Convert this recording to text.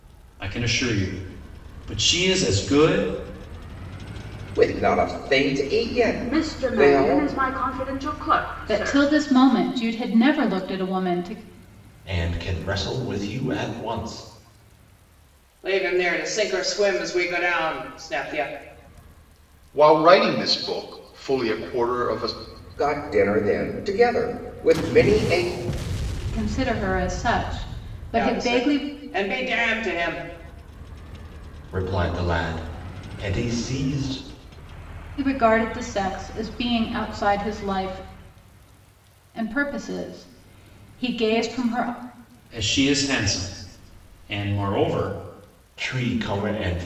I can assure you. But she is as good... With not a thing to eat yet. Mr. Marion is my confidential clerk, But till this moment, Jude had never looked at a woman to... And can wrestle with you at once. Leave him there to sink or swim as we go down, snapped the other. While writing this book, fully a quarter of us got dinner then, together, with many a... Consider her as such, but had vaguely... And be damned to him, replied the lad, and he seized... He regarded the sex as being outside his life and purposes. He gazed from her... As she is handsome, and moreover... Tree, Comer, and